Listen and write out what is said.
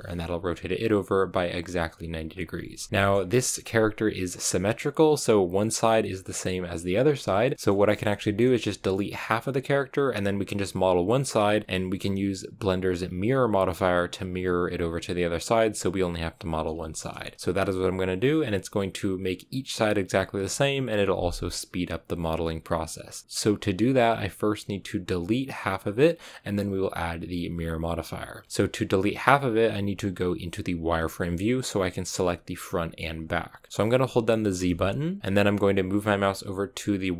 and that'll rotate it over by exactly 90 degrees. Now this character is symmetrical, so one side is the same as the other side. So what I can actually do is just delete half of the character, and then we can just model one side, and we can use Blender's mirror modifier to mirror it over to the other side, so we only have to model one side. So that is what I'm going to do, and it's going to make each side exactly the same, and it'll also speed up the modeling process. So to do that, I first need to delete half of it, and then we will add the mirror modifier. So to delete half of it, I need to go into the wireframe view so I can select the front and back. So I'm going to hold down the Z button, and then I'm going to move my mouse over to the